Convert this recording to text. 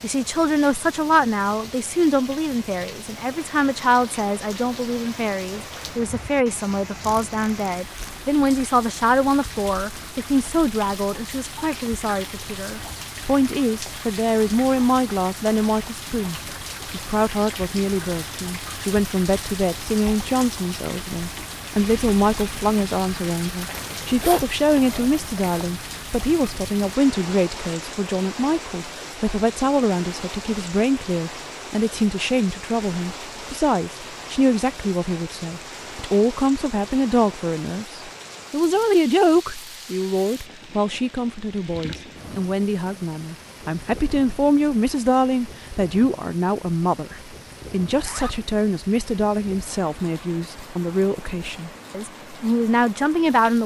You see, children know such a lot now, they soon don't believe in fairies, and every time a child says, "I don't believe in fairies," there's a fairy somewhere that falls down dead. Then Wendy saw the shadow on the floor, looking so draggled, and she was quite really sorry for Peter. Point is that there is more in my glass than in Michael's spoon. His proud heart was nearly bursting. She went from bed to bed, singing enchantments over them, and little Michael flung his arms around her. She thought of showing it to Mr. Darling, but he was cutting up winter greatcoats for John and Michael, with a wet towel around his head to keep his brain clear, and it seemed a shame to trouble him. Besides, she knew exactly what he would say. It all comes of having a dog for a nurse. "It was only a joke," he roared, while she comforted her boys, and Wendy hugged Mama. "I'm happy to inform you, Mrs. Darling, that you are now a mother," in just such a tone as Mr. Darling himself may have used on the real occasion. And he was now jumping about in the